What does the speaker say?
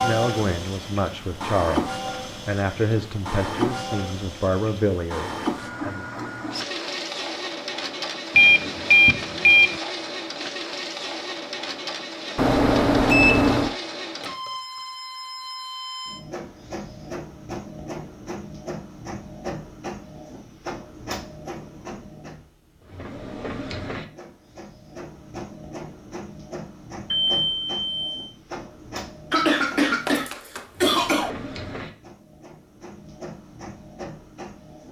Now Egwene was much with Charles, and after his tempestuous scenes with Barbara Villiers,